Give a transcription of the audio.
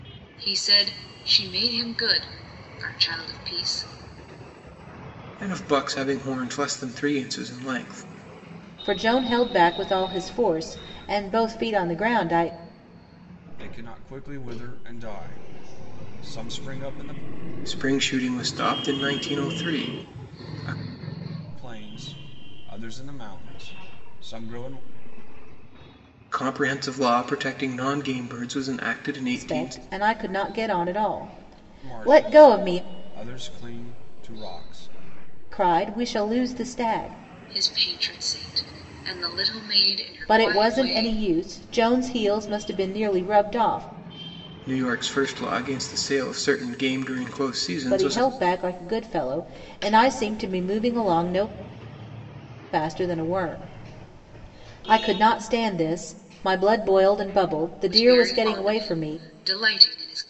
He said she made him good, our child of peace. And of bucks having horns less than 3 inches in length. For Joan held back with all his force, and both feet on the ground They cannot quickly wither and die. Some spring up in the... Spring shooting was stopped in 1903. Plains, others in the mountains. Some grow in... Comprehensive law protecting non-game birds was enacted in 18... And I could not get on at all. Marches, let go of me! Others cling to rocks. Cried, we shall lose the stag. His patron saint, and the little maid in her But it wasn't any use. Joan's heels must have been nearly rubbed off. New York's first law against the sale of certain game during close seasons But he held back like a good fellow, and I seemed to be moving along no faster than a worm. I could not stand this. My blood boiled and bubbled. The deer was getting away from me. Delighting in his